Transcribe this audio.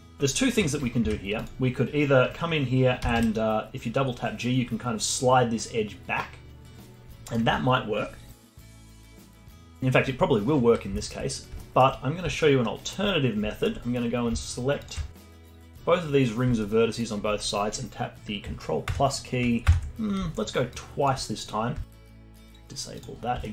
There's two things that we can do here. We could either come in here and if you double tap G, you can kind of slide this edge back, and that might work. In fact, it probably will work in this case, but I'm going to show you an alternative method. I'm going to go and select both of these rings of vertices on both sides and tap the Control+ key. Let's go twice this time. Disable that again.